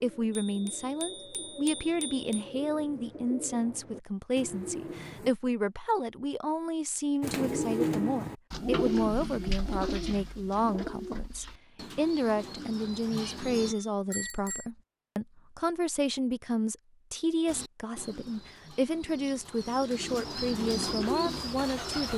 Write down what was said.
If we remain silent, we appear to be inhaling the incense with complacency. If we repel it, we only seem to excite it the more. It would moreover be improper to make long compliments. Indirect and ingenious praise is all that is proper. Conversation becomes tedious gossiping if introduced without a short previous remark, one of two things.